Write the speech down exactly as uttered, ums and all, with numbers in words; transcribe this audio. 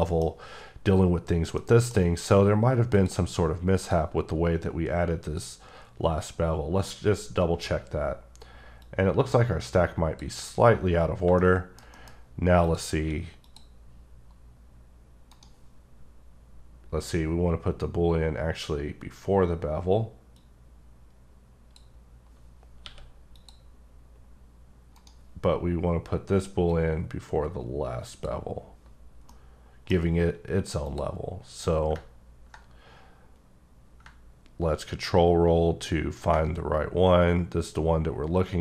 level dealing with things with this thing. So there might have been some sort of mishap with the way that we added this last bevel. Let's just double check that. And it looks like our stack might be slightly out of order. Now let's see. Let's see, we want to put the boolean actually before the bevel. But we want to put this boolean before the last bevel, giving it its own level. So let's control roll to find the right one. This is the one that we're looking